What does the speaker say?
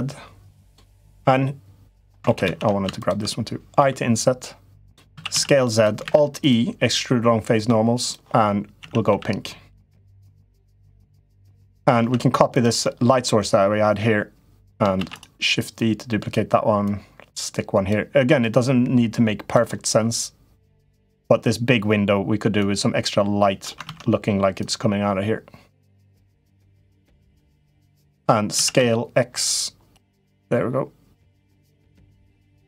And okay, I wanted to grab this one too. I to inset, scale Z, Alt E, extrude long face normals, and we'll go pink. And we can copy this light source that we had here and Shift D to duplicate that one. Stick one here. Again, it doesn't need to make perfect sense, but this big window we could do with some extra light looking like it's coming out of here. And scale X. There we go.